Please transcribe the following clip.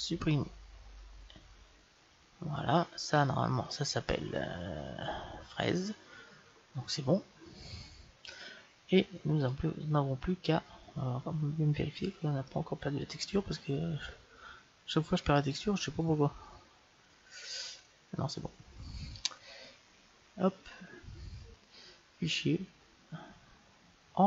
supprimer. Voilà, ça normalement ça s'appelle fraise, donc c'est bon. Et nous n'avons plus qu'à même vérifier qu'on n'a pas encore perdu la texture, parce que chaque fois je perds la texture, je sais pas pourquoi. Non, c'est bon. Hop, fichier.